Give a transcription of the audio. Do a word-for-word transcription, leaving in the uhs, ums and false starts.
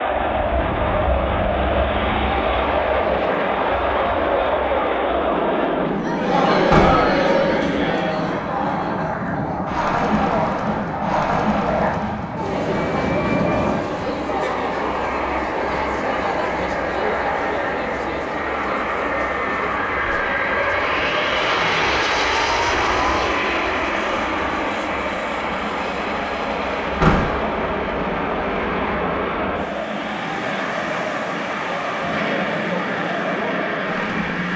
(no speech)